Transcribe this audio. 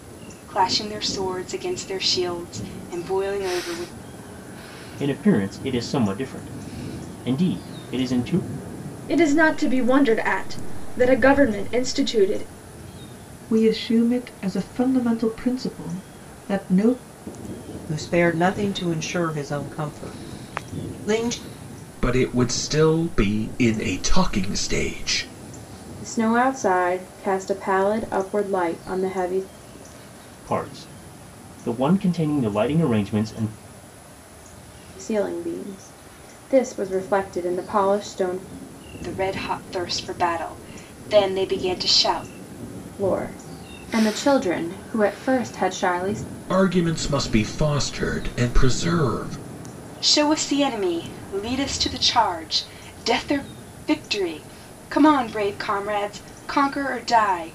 clashing their swords against their shields, and boiling over with... In appearance, it is somewhat different. Indeed, it is not to be wondered at that a government instituted... We assume it as a fundamental principle that no... who spared nothing to ensure his own comfort. But it would still be in a talking stage. The snow outside cast a pallid upward light on the heavy parts, the one containing the lighting arrangements and ceiling beams. This was reflected in the polished stone, the red-hot thirst for battle. Then they began to shout. Floor. And the children, who at first had shyly... Arguments must be fostered and preserved. Show us the enemy. Lead us to the charge. Death or victory. Come on, brave comrades. Conquer or die.